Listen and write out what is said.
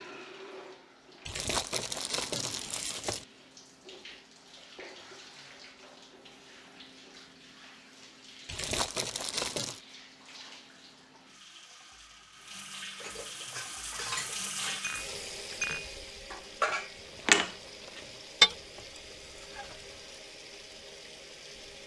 (no speech)